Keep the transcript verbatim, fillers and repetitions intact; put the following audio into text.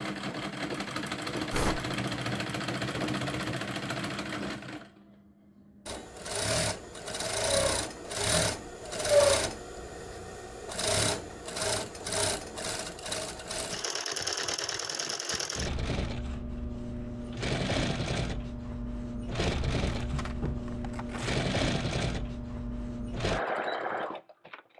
(no speech)